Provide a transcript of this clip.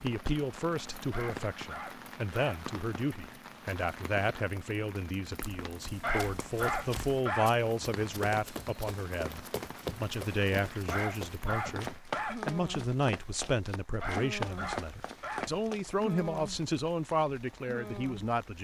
He appealed first to her affection, and then to her duty, and after that, having failed in these appeals, he poured forth the full vials of his wrath upon her head. Much of the day after Georges' departure, and much of the night was spent in the preparation of this letter. It's only thrown him off since his own father declared that he was not legitimate.